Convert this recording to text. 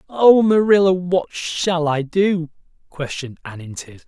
"Oh, Marilla, what shall I do?" questioned Anne in tears.